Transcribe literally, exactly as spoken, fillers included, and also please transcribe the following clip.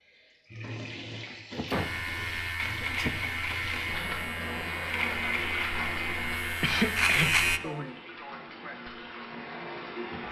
(no speech)